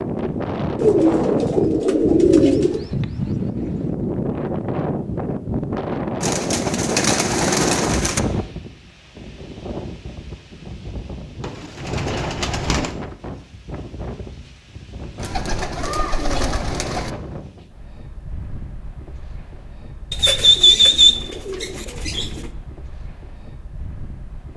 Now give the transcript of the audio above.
(no speech)